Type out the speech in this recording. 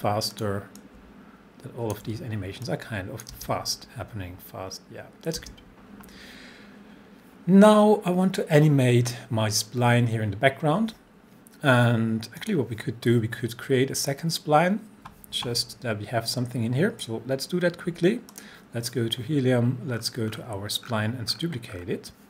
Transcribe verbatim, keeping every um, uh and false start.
faster, that all of these animations are kind of fast happening, fast. Yeah, that's good. Now I want to animate my spline here in the background. And actually what we could do, we could create a second spline, just that we have something in here. So let's do that quickly. Let's go to Helium, let's go to our spline and duplicate it.